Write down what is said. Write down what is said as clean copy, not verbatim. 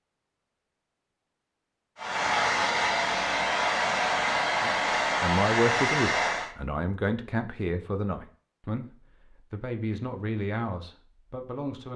And my work is over, and I am going to camp here for the night. The baby is not really ours, but belongs to